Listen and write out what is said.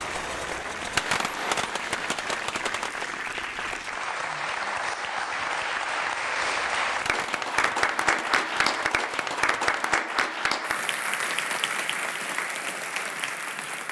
(no speech)